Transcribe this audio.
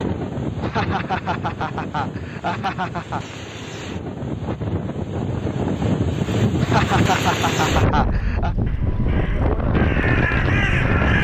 (no speech)